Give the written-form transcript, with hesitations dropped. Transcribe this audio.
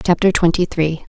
Chapter 23.